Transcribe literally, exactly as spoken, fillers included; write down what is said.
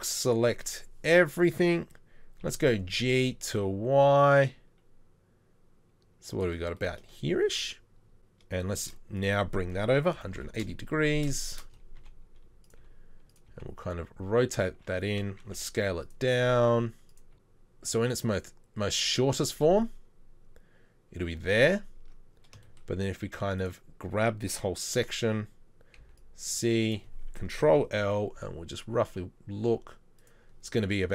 select everything. Let's go G to Y. So what do we got about here-ish? And let's now bring that over one hundred eighty degrees. And we'll kind of rotate that in. Let's scale it down. So in its most, most shortest form, it'll be there. But then if we kind of grab this whole section, C, Control L, and we'll just roughly look, it's going to be about